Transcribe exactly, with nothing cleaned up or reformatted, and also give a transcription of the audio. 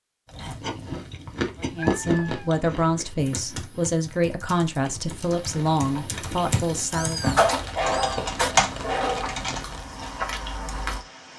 My handsome, weather-bronzed face was as great a contrast to Philip's long, thoughtful salad.